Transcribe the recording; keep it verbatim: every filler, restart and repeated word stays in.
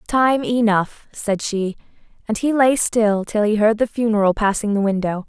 "Time enough," said she, and he lay still till he heard the funeral passing the window.